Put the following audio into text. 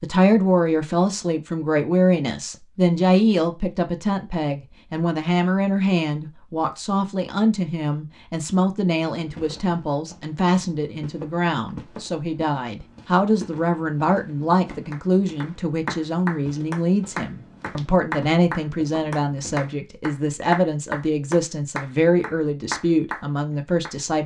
The tired warrior fell asleep from great weariness. Then Jael picked up a tent peg, and with a hammer in her hand, walked softly unto him, and smote the nail into his temples, and fastened it into the ground. So he died. How does the Reverend Barton like the conclusion to which his own reasoning leads him? More important than anything presented on this subject is this evidence of the existence of a very early dispute among the first disciples